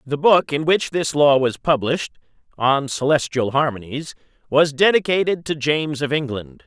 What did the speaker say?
The book in which this law was published, On Celestial Harmonies, was dedicated to James of England.